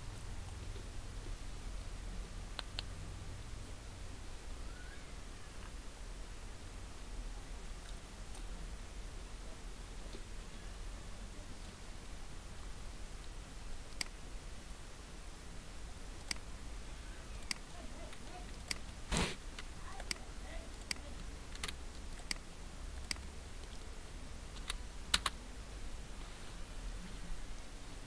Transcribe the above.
(no speech)